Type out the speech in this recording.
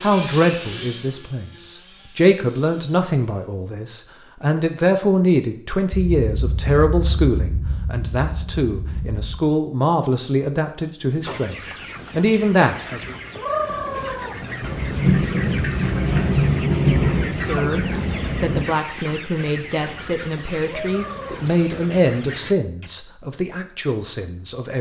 How dreadful is this place! Jacob learnt nothing by all this, and it therefore needed 20 years of terrible schooling, and that too in a school marvellously adapted to his strength. And even that has been... "Sir," said the blacksmith who made Death sit in a pear tree, "made an end of sins, of the actual sins of every